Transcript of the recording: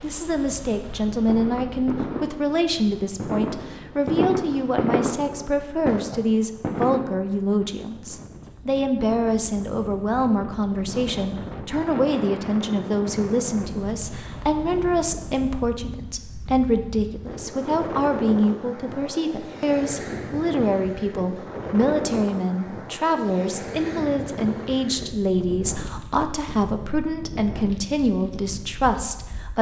This is a mistake, gentlemen, and I can, with relation to this point, reveal to you what my sex prefers to these vulgar eulogiums. They embarrass and overwhelm our conversation, turn away the attention of those who listen to us, and render us importunate and ridiculous without our being able to perceive it. Lawyers, literary people, military men, travelers, invalids, and aged ladies ought to have a prudent and continual distrust